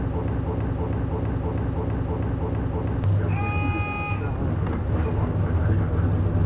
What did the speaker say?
(no speech)